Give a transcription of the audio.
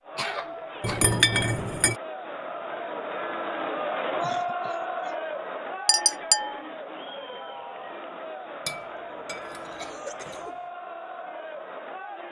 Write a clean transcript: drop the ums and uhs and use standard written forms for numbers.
(no speech)